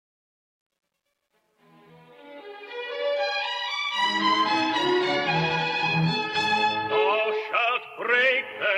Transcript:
(no speech)